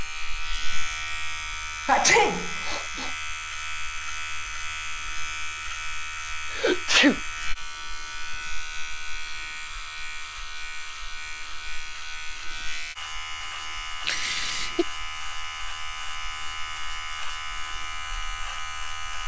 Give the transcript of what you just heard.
Aching! Phew!